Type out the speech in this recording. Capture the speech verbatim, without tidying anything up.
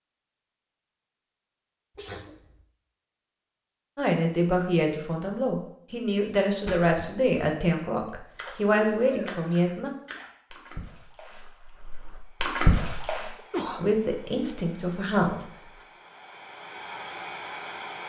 I didn't but he had to Fontainebleau. He knew that I should arrive today at ten o'clock. He was waiting for me at lunch. With the instinct of a hound.